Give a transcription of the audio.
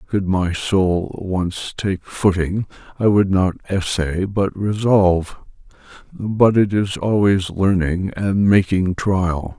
Could my soul once take footing, I would not essay, but resolve. But it is always learning and making trial.